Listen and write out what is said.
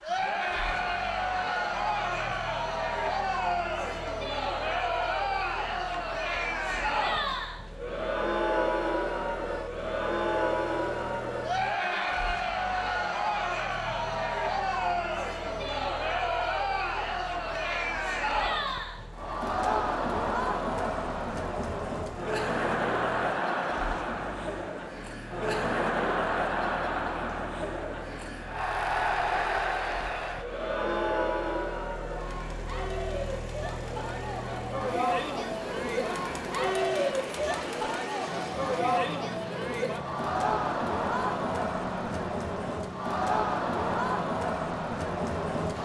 (no speech)